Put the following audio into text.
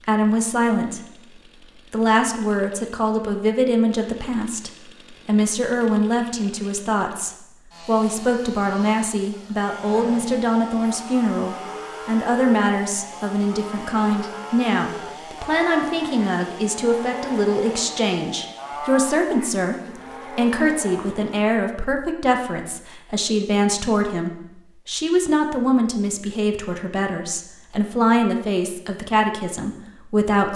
Adam was silent. The last words had called up a vivid image of the past, and Mr. Irwin left him to his thoughts, while he spoke to Bartle Massey about old Mr. Donnithorne's funeral and other matters of an indifferent kind. Now, the plan I'm thinking of is to effect a little exchange. Your servant, sir, and curtsied with an air of perfect deference as she advanced toward him. She was not the woman to misbehave toward her betters, and fly in the face of the catechism without